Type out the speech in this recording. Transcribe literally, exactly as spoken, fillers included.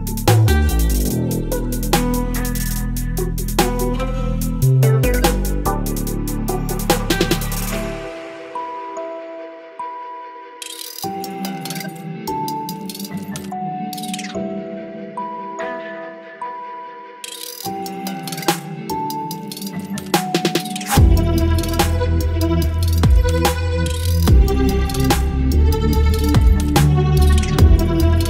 (no speech)